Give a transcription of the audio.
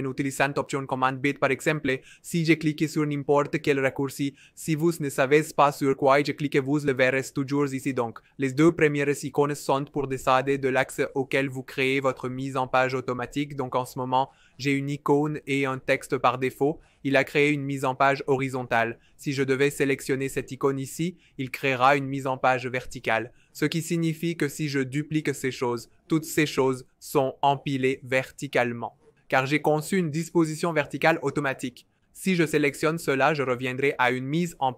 utilizando a opción Command B, por exemplo, se je clique sur n'importe quel recursi, si vous ne savez pas sur quoi je clique, vous le verrez toujours ici. Donc, les deux premières icônes sont pour décider de l'axe auquel vous créez votre mise en page automatique. Donc, en ce moment, j'ai une icône et un texte par défaut. Il a créé une mise en page horizontale. Si je devais sélectionner cette icône ici, il créera une mise en page verticale. Ce qui signifie que si je duplique ces choses, toutes ces choses sont empilées verticalement. Car j'ai conçu une disposition verticale automatique. Si je sélectionne cela, je reviendrai à une mise en